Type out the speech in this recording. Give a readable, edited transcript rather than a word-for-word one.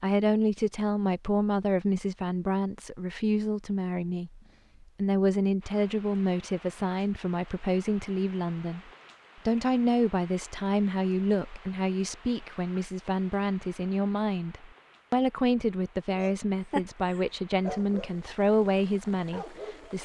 I had only to tell my poor mother of Mrs. Van Brandt's refusal to marry me, and there was an intelligible motive assigned for my proposing to leave London. Don't I know by this time how you look and how you speak when Mrs. Van Brandt is in your mind? Well acquainted with the various methods by which a gentleman can throw away his money, the